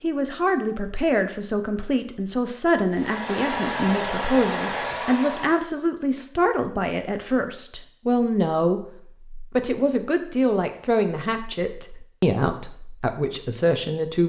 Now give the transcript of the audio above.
He was hardly prepared for so complete and so sudden an acquiescence in his proposal, and looked absolutely startled by it at first. Well, no, but it was a good deal like throwing the hatchet out, at which assertion the two